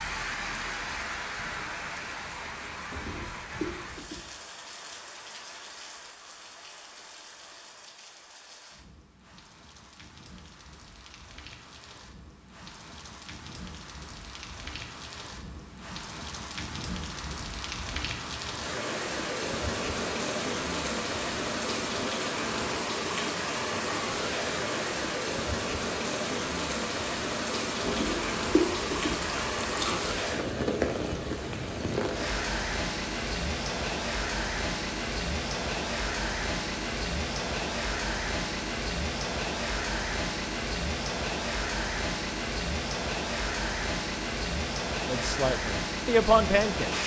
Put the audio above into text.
Like slightly. Upon pancakes.